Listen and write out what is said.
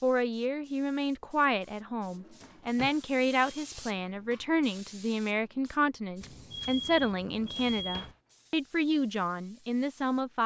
For a year he remained quiet at home, and then carried out his plan of returning to the American continent and settling in Canada. "I trade for you, John, in the sum of $500.